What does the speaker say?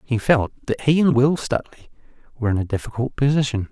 He felt that he and Will Stuteley were in a difficult position.